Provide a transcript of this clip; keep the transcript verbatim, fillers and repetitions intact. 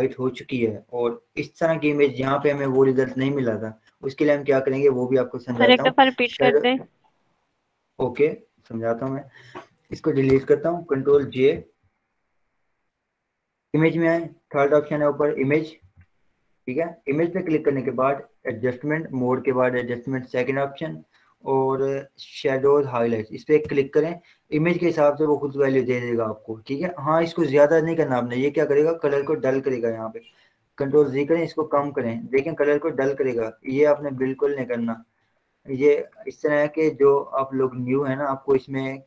हो चुकी है और इस तरह की इमेज जहाँ पे हमें वो रिजल्ट नहीं मिला था, उसके लिए हम क्या करेंगे वो भी आपको समझाता हूँ। रिपीट कर दें। ओके, समझाता हूँ मैं। इसको डिलीट करता हूँ, कंट्रोल जे, इमेज में आए, थर्ड ऑप्शन है ऊपर इमेज, ठीक है। इमेज पे क्लिक करने के बाद एडजस्टमेंट मोड के बाद एडजस्टमेंट सेकंड ऑप्शन और शेडोज हाईलाइट्स, इस पर क्लिक करें। इमेज के हिसाब से वो खुद वैल्यू दे देगा आपको, ठीक है। हाँ, इसको ज्यादा नहीं करना आपने, ये क्या करेगा कलर को डल करेगा। यहाँ पे कंट्रोल जी करें, इसको कम करें, देखें कलर को डल करेगा। ये आपने बिल्कुल नहीं करना। ये इस तरह के जो आप लोग न्यू है ना, आपको इसमें